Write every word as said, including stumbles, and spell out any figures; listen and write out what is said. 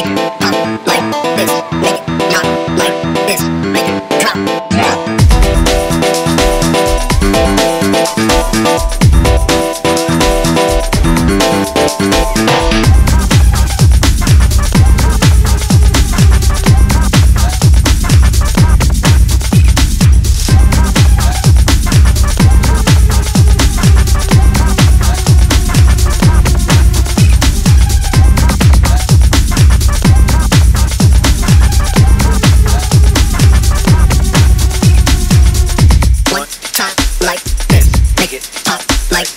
(no speech)